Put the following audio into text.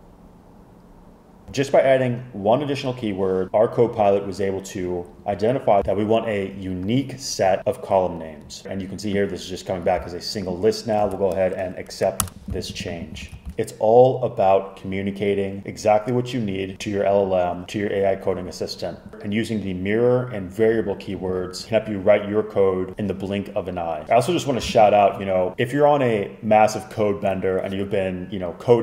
Just by adding one additional keyword, our Copilot was able to identify that we want a unique set of column names. And you can see here, this is just coming back as a single list now. We'll go ahead and accept this change. It's all about communicating exactly what you need to your LLM, to your AI coding assistant, and using the mirror and variable keywords can help you write your code in the blink of an eye. I also just want to shout out, if you're on a massive code bender and you've been, coding